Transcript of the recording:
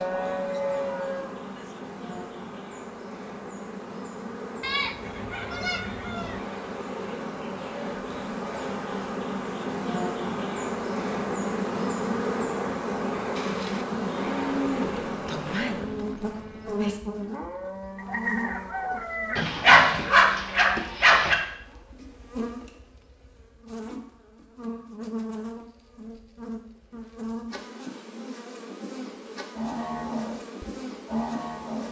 Toman, pues